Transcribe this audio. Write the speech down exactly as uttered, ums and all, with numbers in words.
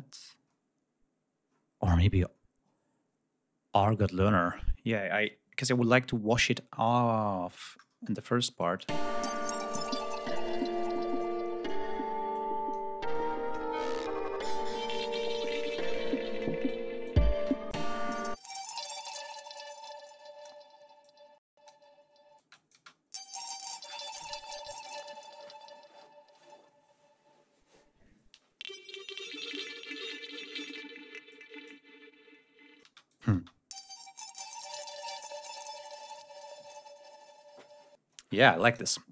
Or maybe Argot Learner. Yeah, I because I would like to wash it off in the first part. Yeah, I like this.